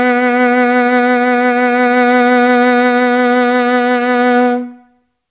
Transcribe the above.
(no speech)